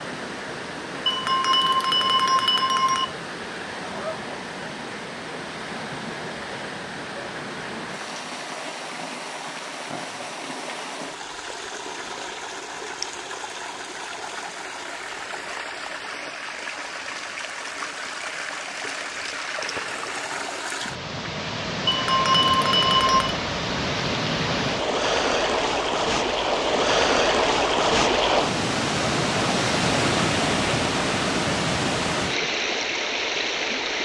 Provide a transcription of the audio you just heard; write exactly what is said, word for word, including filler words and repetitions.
(no speech)